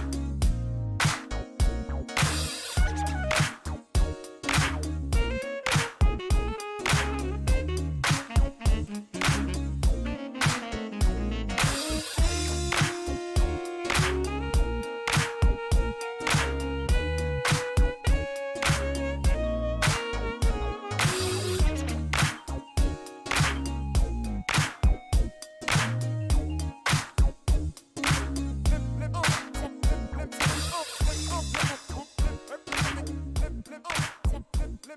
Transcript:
(no speech)